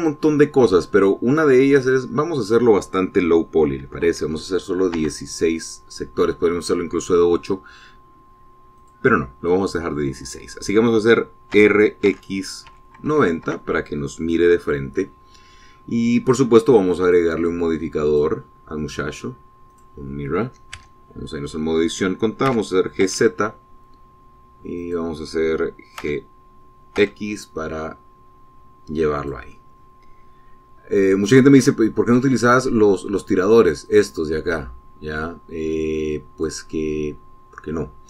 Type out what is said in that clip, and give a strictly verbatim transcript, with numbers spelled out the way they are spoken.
un montón de cosas, pero una de ellas es, vamos a hacerlo bastante low poly, ¿le parece? Vamos a hacer solo dieciséis sectores, podríamos hacerlo incluso de ocho, pero no, lo vamos a dejar de dieciséis. Así que vamos a hacer R X noventa para que nos mire de frente. Y por supuesto vamos a agregarle un modificador al muchacho, un mirror. Vamos a irnos al modo edición con tab, vamos a hacer G Z y vamos a hacer G X para llevarlo ahí. Eh, mucha gente me dice, ¿por qué no utilizas los, los tiradores, estos de acá? Ya, eh, pues que, ¿por qué no?